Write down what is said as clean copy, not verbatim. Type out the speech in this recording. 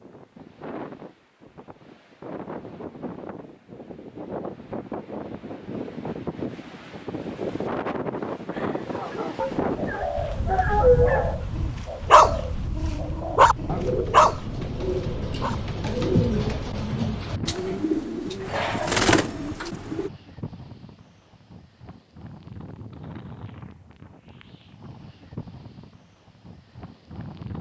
(no speech)